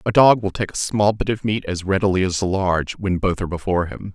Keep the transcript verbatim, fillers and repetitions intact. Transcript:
A dog will take a small bit of meat as readily as a large when both are before him.